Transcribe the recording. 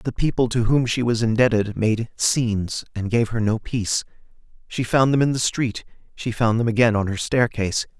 The people to whom she was indebted made scenes and gave her no peace. She found them in the street. She found them again on her staircase.